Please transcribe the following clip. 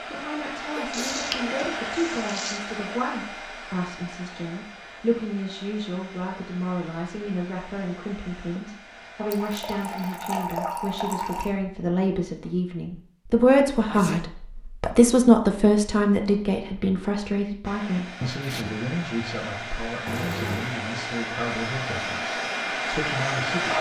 why not tell us and make us ready for 2 classes instead of 1? asked Mrs. Joe, looking as usual rather demoralising in a wrapper and crimping print, having rushed down from her chamber where she was preparing for the labours of the evening. The words were hard, but this was not the first time that Lydgate had been frustrated by her.